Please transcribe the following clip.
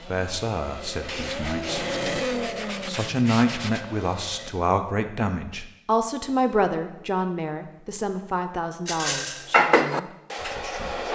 "Fair sir," said these knights, "such a knight met with us to our great damage." "Also to my brother, John Merrick, the sum of $5,000," said the Lord.